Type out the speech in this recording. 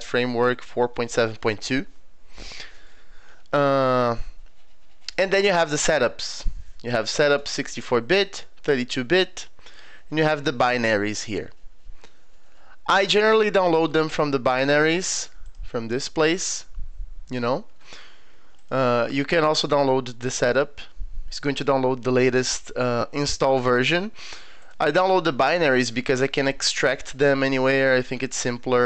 Framework 4.7.2. And then you have the setups. You have setup 64-bit, 32-bit, and you have the binaries here. I generally download them from the binaries from this place, you know. You can also download the setup. It's going to download the latest install version. I download the binaries because I can extract them anywhere. I think it's simpler.